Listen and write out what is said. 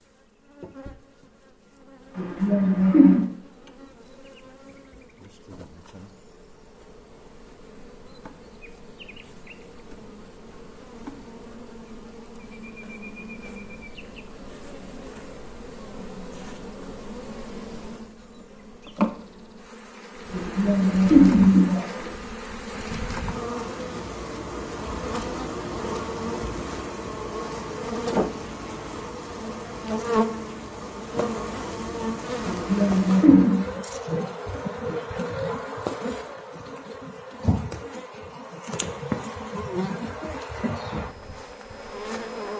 (no speech)